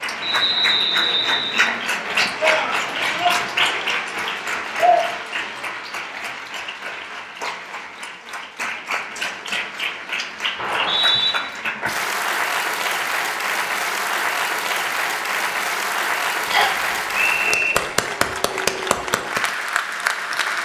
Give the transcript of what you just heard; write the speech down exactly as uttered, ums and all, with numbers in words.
(no speech)